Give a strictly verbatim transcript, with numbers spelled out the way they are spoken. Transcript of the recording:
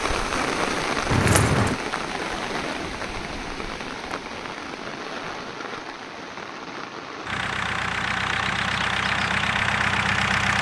(no speech)